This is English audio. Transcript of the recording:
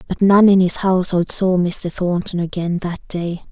But none in his household saw Mr. Thornton again that day.